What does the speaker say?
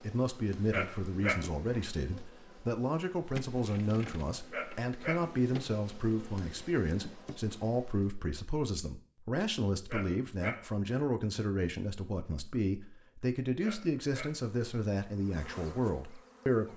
It must be admitted, for the reasons already stated, that logical principles are known to us and cannot be themselves proved by experience, since all proof presupposes them. Rationalists believed that, from general consideration as to what must be, they could deduce the existence of this or that in the actual world.